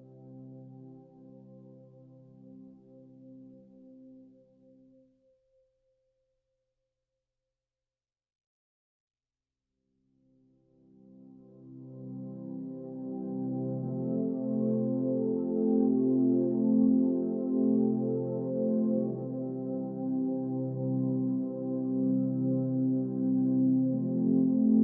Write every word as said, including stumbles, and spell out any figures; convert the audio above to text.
(no speech)